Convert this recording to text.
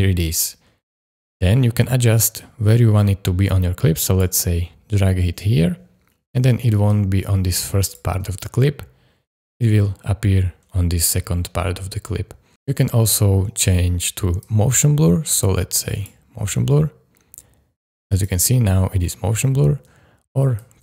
Here it is. Then you can adjust where you want it to be on your clip. So let's say drag it here, and then it won't be on this first part of the clip. It will appear on this second part of the clip. You can also change to motion blur. So let's say motion blur. As you can see now it is motion blur, or